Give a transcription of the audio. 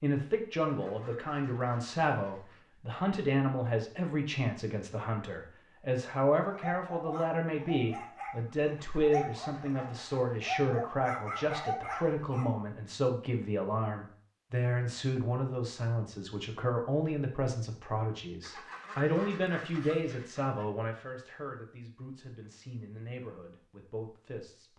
In a thick jungle of the kind around Tsavo, the hunted animal has every chance against the hunter, as however careful the latter may be, a dead twig or something of the sort is sure to crackle just at the critical moment and so give the alarm. There ensued one of those silences which occur only in the presence of prodigies. I had only been a few days at Tsavo when I first heard that these brutes had been seen in the neighborhood, with both fists